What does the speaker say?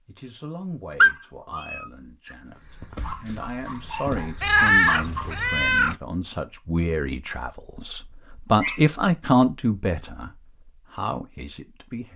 It is a long way to Ireland, Janet, and I am sorry to send my little friend on such weary travels. But if I can't do better, how is it to be